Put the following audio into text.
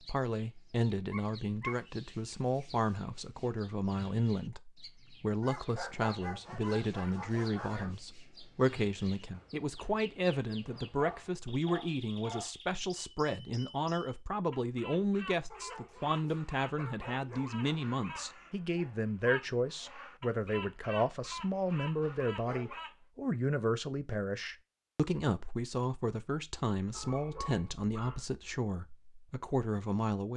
parley ended in our being directed to a small farmhouse a quarter of a mile inland, where luckless travellers, belated on the dreary bottoms, were occasionally kept. It was quite evident that the breakfast we were eating was a special spread in honor of probably the only guests the Quondam Tavern had had these many months. He gave them their choice, whether they would cut off a small member of their body or universally perish. Looking up, we saw for the first time a small tent on the opposite shore, a quarter of a mile away.